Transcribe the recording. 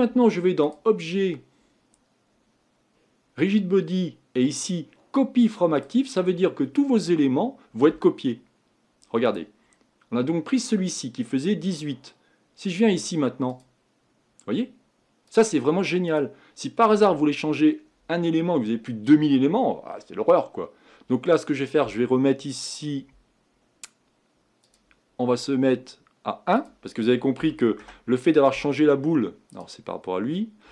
Maintenant, je vais dans Objet, Rigid Body, et ici, Copy from Active, ça veut dire que tous vos éléments vont être copiés. Regardez, on a donc pris celui-ci qui faisait 18. Si je viens ici maintenant, vous voyez, ça c'est vraiment génial. Si par hasard vous voulez changer un élément et que vous avez plus de 2000 éléments, c'est l'horreur quoi. Donc là, ce que je vais faire, je vais remettre ici, on va se mettre à 1, parce que vous avez compris que le fait d'avoir changé la boule, alors c'est par rapport à lui,